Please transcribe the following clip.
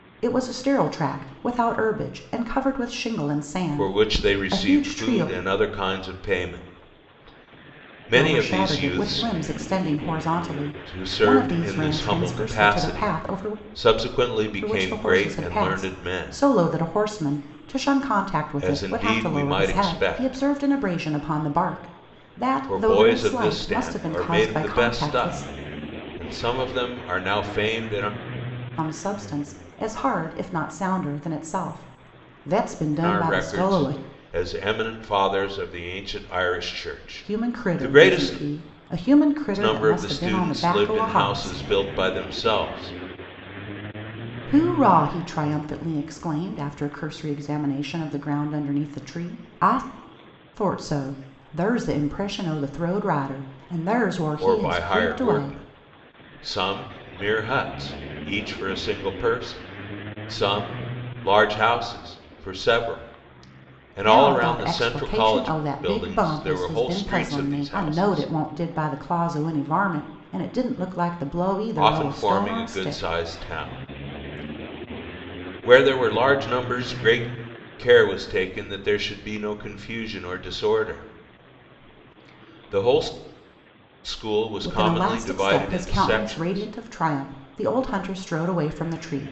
It was a sterile tract, without herbage, and covered with shingle and sand. For which they received food and other kinds of payment. Many of these youths, with limbs extending horizontally, who served in this humble capacity, subsequently became great and learned men. So low that a horseman, to shun contact with it, would have to lower his head. He observed an abrasion upon the bark. That, though boys of this stamp are made of the best stuff, and some of them are now famed in a substance as hard, if not sounder, than itself. That's been done by the Stoloway as eminent fathers of the ancient Irish Church. Human critter. The greatest number of the students lived in houses built by themselves. Hoorah! He triumphantly exclaimed after a cursory examination of the ground underneath the tree. I thought so. There's the impression o' the throwed rider, and there's where he has creeped away. Some mere huts, each for a single person. Some large houses for several. And all around the Central College buildings, there were whole streets of these houses. I knowed it won't did by the claws o' any varmint, and it didn't look like the blow either. Often forming a good-sized town. Where there were large numbers, great care was taken that there should be no confusion or disorder. The whole school was commonly divided into sections. Radiant of triumph, the old hunter strode away from the tree.